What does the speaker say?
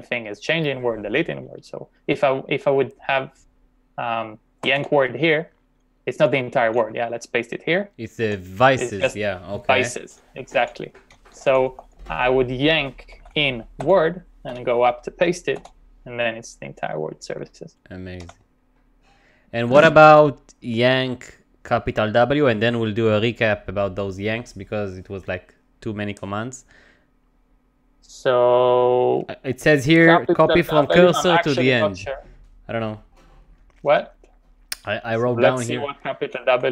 thing as changing word, deleting word. So if I would have the enc word here, it's not the entire word. Yeah, let's paste it here. It's the vices. Yeah, okay. Vices, exactly. So I would yank in word and go up to paste it, and then it's the entire word, services. Amazing. And what about yank capital W? And then we'll do a recap about those yanks because it was like too many commands. So it says here copy from cursor to the end. Sure. I don't know. What? I wrote down here. Let's see what capital W